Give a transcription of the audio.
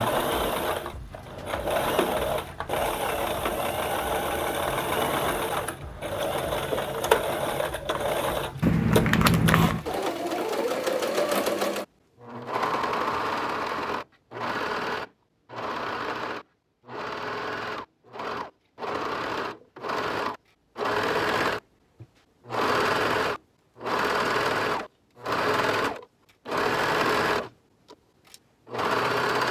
(no speech)